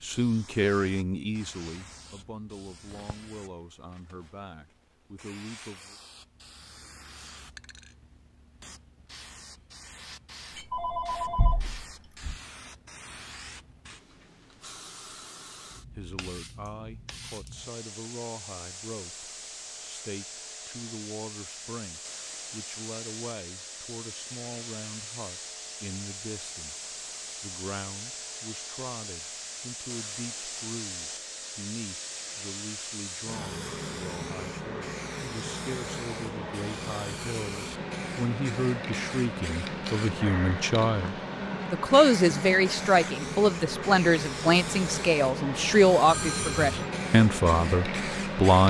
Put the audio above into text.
soon carrying easily a bundle of long willows on her back with a loop of... His alert eye caught sight of a rawhide rope staked to the water's brink, which led away toward a small round hut in the distance. The ground was trodden into a deep groove beneath the loosely drawn rawhide rope. He was scarce over the great high hills when he heard the shrieking of a human child. The close is very striking, full of the splendors of glancing scales and shrill octave progression. Grandfather, blind.